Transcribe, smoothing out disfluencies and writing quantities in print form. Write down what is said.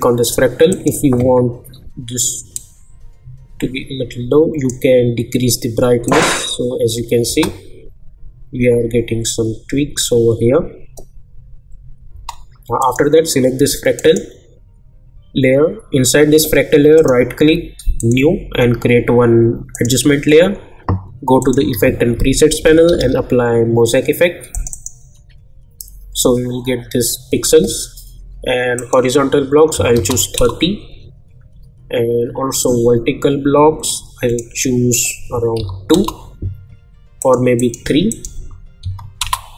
on this fractal. If you want this to be a little low, you can decrease the brightness. So as you can see, we are getting some tweaks over here. After that, select this fractal layer. Inside this fractal layer, right click, new, and create one adjustment layer. Go to the effect and presets panel and apply mosaic effect. So you will get this pixels. And horizontal blocks, I'll choose 30, and also vertical blocks I'll choose around 2 or maybe 3.